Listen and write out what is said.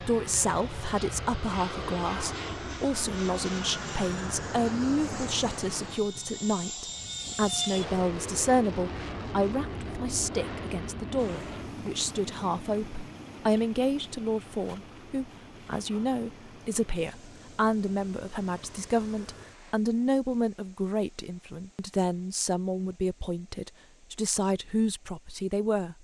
The door itself had its upper half of glass, also lozenge panes, a movable shutter secured it at night. As no bell was discernible, I rapped with my stick against the door, which stood half open. I am engaged to Lord Fawn, who, as you know, is a peer, and a member of Her Majesty's government, and a nobleman of great influence. And then someone would be appointed to decide whose property they were.